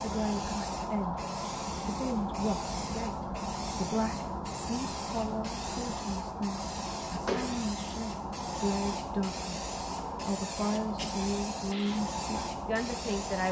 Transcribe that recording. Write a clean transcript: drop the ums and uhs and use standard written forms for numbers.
and the wind was red. The black, deep-hollow curtains in a tiny shed flared darkly. All the fires of the old room. She began to think that I